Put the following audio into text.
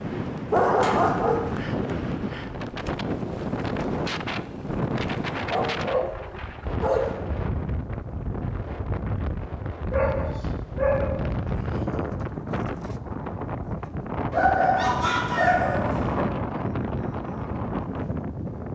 (no speech)